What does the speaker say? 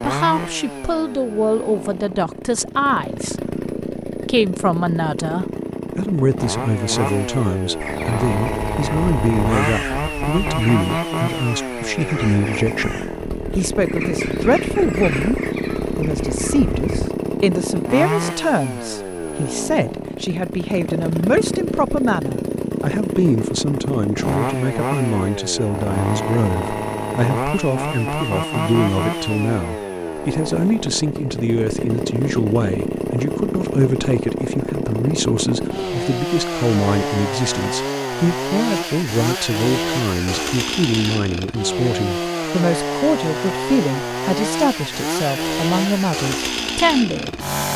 Perhaps she pulled the wool over the doctor's eyes, came from another. Adam read this over several times, and then, his mind being made up, he went to Mimi and asked if she had any objection. He spoke of this dreadful woman who has deceived us in the severest terms. He said she had behaved in a most improper manner. I have been for some time trying to make up my mind to sell Diana's Grove. I have put off the doing of it till now. It has only to sink into the earth in its usual way, and you could not overtake it if you had the resources of the biggest coal mine in existence. We acquired all rights of all kinds, including mining and sporting. The most cordial good feeling had established itself among the mothers. Candid,